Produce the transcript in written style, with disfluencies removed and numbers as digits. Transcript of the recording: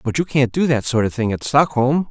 But you can't do that sort of thing at Stockholm.